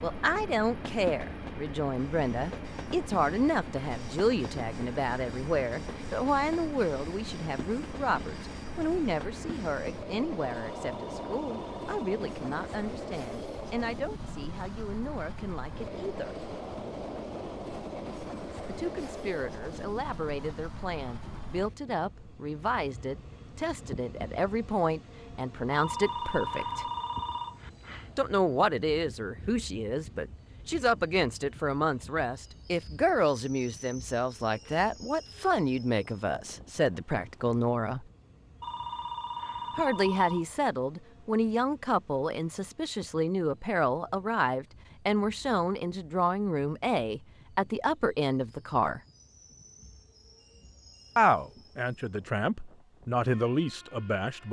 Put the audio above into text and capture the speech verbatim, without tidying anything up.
Well, I don't care, rejoined Brenda. It's hard enough to have Julia tagging about everywhere, but why in the world we should have Ruth Roberts when we never see her anywhere except at school? I really cannot understand, and I don't see how you and Nora can like it either. The two conspirators elaborated their plan, built it up, revised it, tested it at every point, and pronounced it perfect. Don't know what it is or who she is, but she's up against it for a month's rest. If girls amuse themselves like that, what fun you'd make of us, said the practical Nora. Hardly had he settled when a young couple in suspiciously new apparel arrived and were shown into drawing room A at the upper end of the car. "Ow," answered the tramp, not in the least abashed